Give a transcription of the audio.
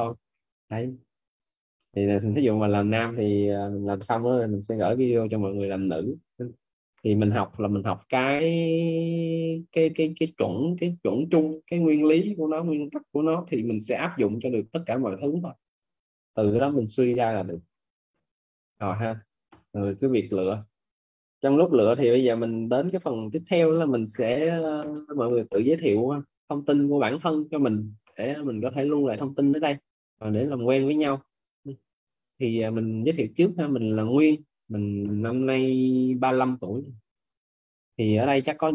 Đấy, thì là ví dụ mà làm nam thì mình làm xong đó mình sẽ gửi video cho mọi người làm nữ. Thì mình học là mình học cái chuẩn chung, cái nguyên lý của nó, nguyên tắc của nó, thì mình sẽ áp dụng cho được tất cả mọi thứ thôi. Từ đó mình suy ra là được rồi ha. Rồi cái việc lựa, trong lúc lựa thì bây giờ mình đến cái phần tiếp theo là mình sẽ mọi người tự giới thiệu thông tin của bản thân cho mình để mình có thể lưu lại thông tin ở đây để làm quen với nhau. Thì mình giới thiệu trước ha, mình là Nguyên, mình năm nay 35 tuổi. Thì ở đây chắc có